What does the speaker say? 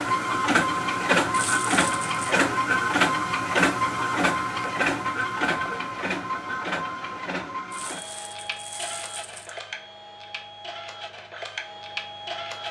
(no speech)